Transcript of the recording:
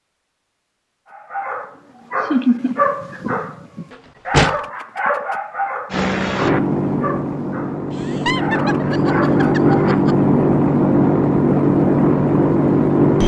(no speech)